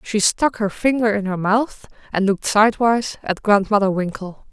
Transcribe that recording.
She stuck her finger in her mouth and looked sidewise at Grandmother Winkle.